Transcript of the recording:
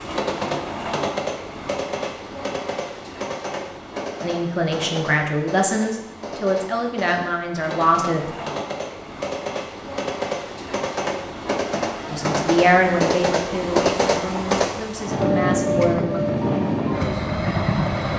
The inclination gradually lessens till its elegant outlines are lost at its goes into the air, and when the vapor clears away from the balloon, glimpses of a massive boiling bucket.